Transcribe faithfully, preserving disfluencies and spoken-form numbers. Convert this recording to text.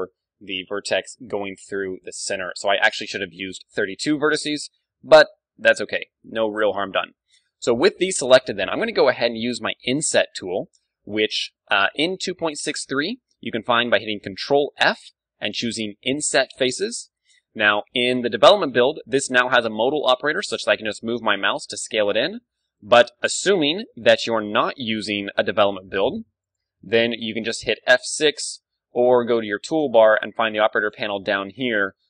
the vertex going through the center. So I actually should have used thirty-two vertices, but that's okay. No real harm done. So with these selected then, I'm going to go ahead and use my inset tool, which uh, in two point six three, you can find by hitting Control F and choosing Inset Faces. Now, in the development build, this now has a modal operator such that I can just move my mouse to scale it in. But assuming that you're not using a development build, then you can just hit F six or go to your toolbar and find the operator panel down here